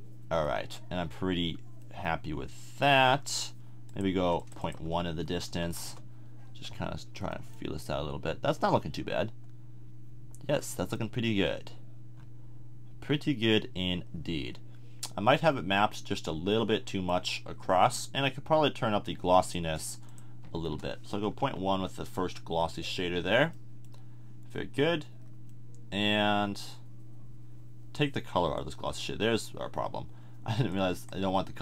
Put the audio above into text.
Alright, and I'm pretty happy with that. Maybe go 0.1 of the distance. Just kind of try to feel this out a little bit. That's not looking too bad. Yes, that's looking pretty good. Pretty good indeed. I might have it mapped just a little bit too much across, and I could probably turn up the glossiness a little bit. So I'll go 0.1 with the first glossy shader there. Very good. And take the color out of this glossy shader. There's our problem. I didn't realize I don't want the color